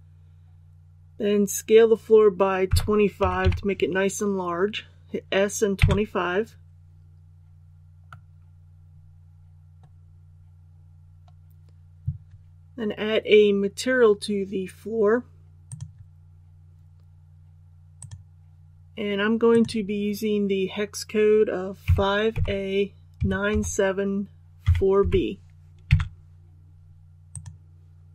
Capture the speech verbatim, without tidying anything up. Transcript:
Then scale the floor by twenty-five to make it nice and large. Hit S and twenty-five. Then add a material to the floor. And I'm going to be using the hex code of five A nine seven four B.